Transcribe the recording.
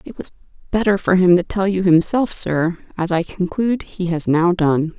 It was better for him to tell you himself, sir, as I conclude he has now done.